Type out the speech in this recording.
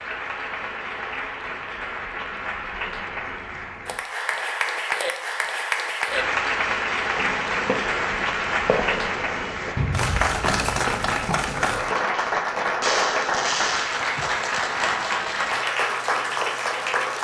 (no speech)